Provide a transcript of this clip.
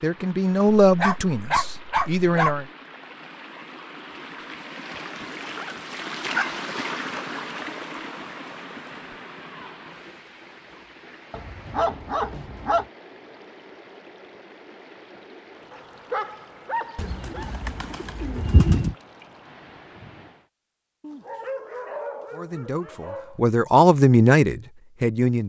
there can be no love between us, either in our... More than doubtful whether all of them united had union